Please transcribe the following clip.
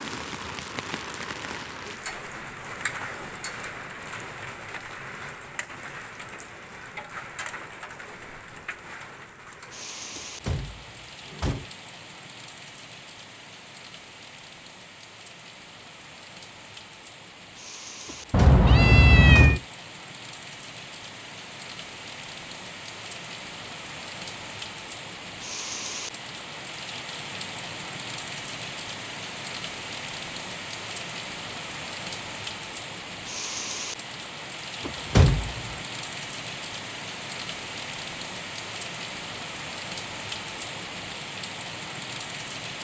(no speech)